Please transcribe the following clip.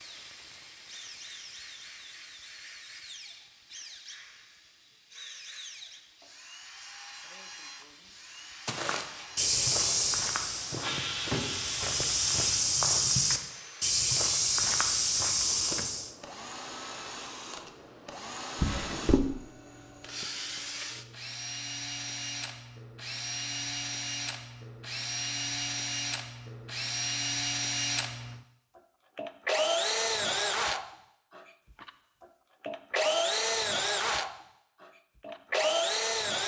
(no speech)